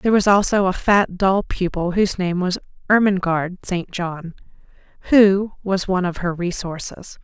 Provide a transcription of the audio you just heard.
There was also a fat, dull pupil whose name was Ermengarde St. John, who was one of her resources.